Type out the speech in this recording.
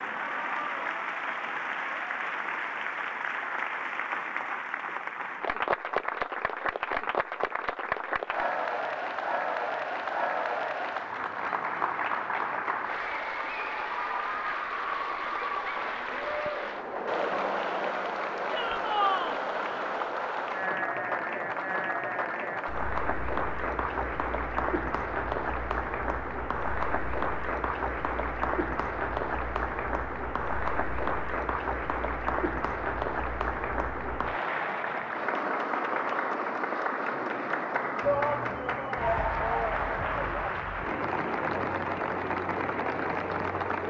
(no speech)